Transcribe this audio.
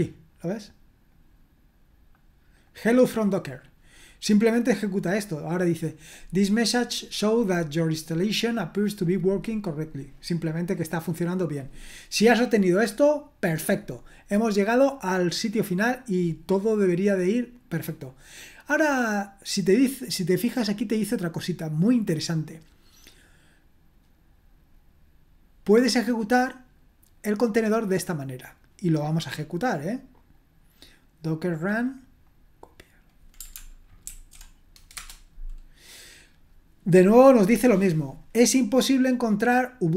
¿Lo ves? Hello from Docker. Simplemente ejecuta esto. Ahora dice, this message shows that your installation appears to be working correctly. Simplemente que está funcionando bien. Si has obtenido esto, perfecto. Hemos llegado al sitio final y todo debería de ir perfecto. Ahora, si te fijas, aquí te dice otra cosita muy interesante. Puedes ejecutar el contenedor de esta manera. Y lo vamos a ejecutar, ¿eh? Docker run. De nuevo nos dice lo mismo. Es imposible encontrar